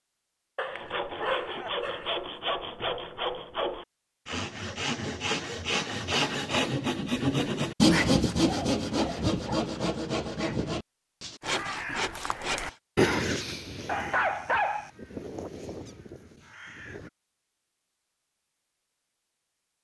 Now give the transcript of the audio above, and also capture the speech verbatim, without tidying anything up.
(no speech)